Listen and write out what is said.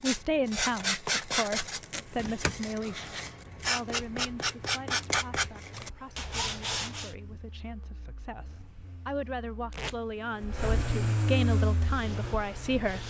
We stay in town, of course, said Mrs. Maylie. While there remains the slightest prospect of prosecuting this inquiry with a chance of success. I would rather walk slowly on, so as to gain a little time before I see her,